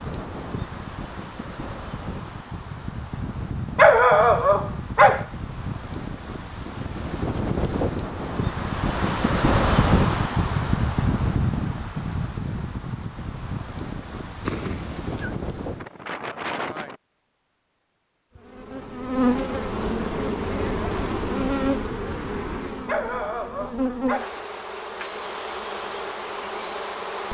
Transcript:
(no speech)